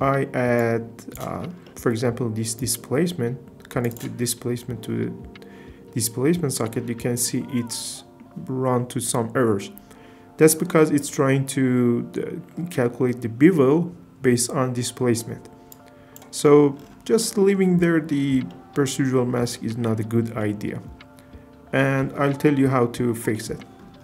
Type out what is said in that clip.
I add, for example, this displacement, connect the displacement to the displacement socket, you can see it's run to some errors. That's because it's trying to calculate the bevel based on displacement. So just leaving there the procedural mask is not a good idea. And I'll tell you how to fix it.